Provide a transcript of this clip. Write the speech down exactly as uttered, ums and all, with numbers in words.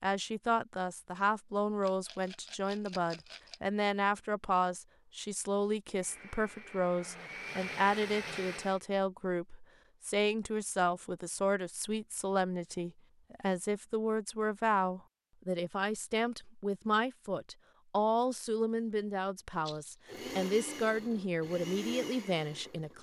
As she thought thus, the half-blown rose went to join the bud, and then, after a pause, she slowly kissed the perfect rose and added it to the telltale group, saying to herself with a sort of sweet solemnity, as if the words were a vow, that if I stamped with my foot all Suleiman bin Daud's palace, and this garden here would immediately vanish in a